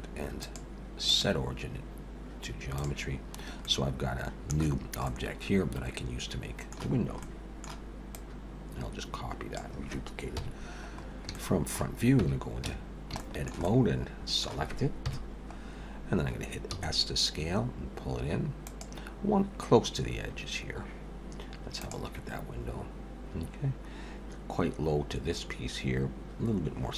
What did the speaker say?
and set origin to geometry. So I've got a new object here that I can use to make the window. And I'll just copy that and duplicate it from front view. I'm going to go into edit mode and select it. And then I'm going to hit S to scale and pull it in. I want close to the edges here. Let's have a look at that window. Okay, quite low to this piece here. A little bit more